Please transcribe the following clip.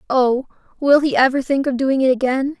Oh, will he ever think of doing it again?